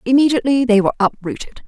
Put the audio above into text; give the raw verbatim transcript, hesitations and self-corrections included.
Immediately they were uprooted.